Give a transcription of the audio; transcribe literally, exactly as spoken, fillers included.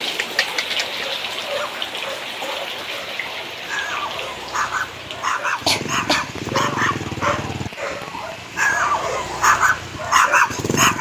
(no speech)